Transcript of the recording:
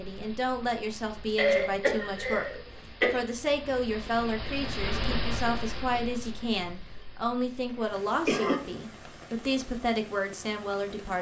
and don't let yourself be injured by too much work. For the sake o' your feller creatures, keep yourself as quiet as ye can. Only think what a loss you would be." With these pathetic words Sam Weller departed.